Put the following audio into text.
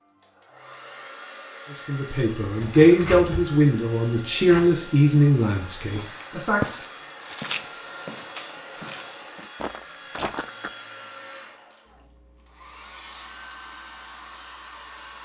From the paper and gazed out of his window on the cheerless evening landscape. The facts.